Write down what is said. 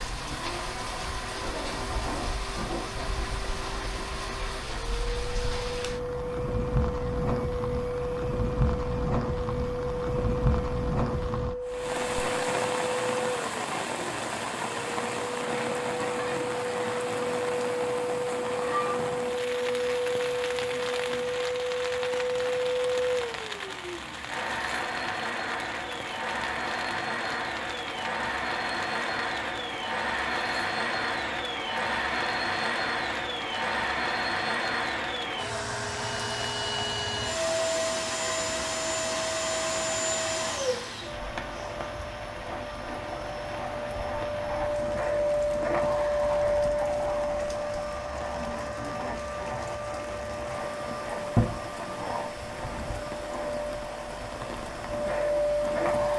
(no speech)